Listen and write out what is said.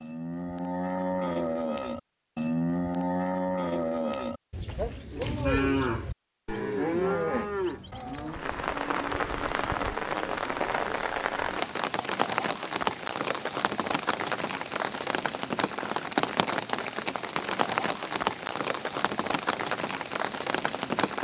(no speech)